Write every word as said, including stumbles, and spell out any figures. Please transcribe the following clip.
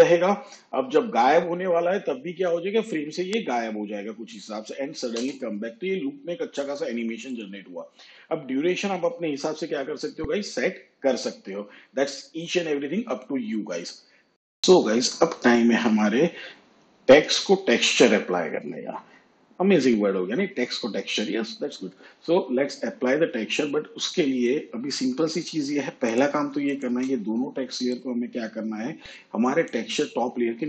रहेगा। अब जब गायब होने वाला है तब भी क्या हो जाएगा, फ्रेम से ये गायब हो जाएगा कुछ हिसाब से, एंड सडनली कम बैक। तो ये लूप में एक अच्छा खासा एनिमेशन जनरेट हुआ। अब ड्यूरेशन आप अपने हिसाब से क्या कर सकते हो गाइस, सेट कर सकते हो। That's each and everything up to you guys. So guys अब टाइम है हमारे टेक्स्ट को टेक्सचर अप्लाई करने का। अमेजिंग वर्ड हो गया नहीं, टेक्स्ट को texture, yes that's good. So let's apply the texture, but उसके लिए अभी सिंपल सी चीज ये है, पहला काम तो ये करना है, ये दोनों टेक्स्ट लेयर को हमें क्या करना है, हमारे टेक्सचर टॉप लेयर के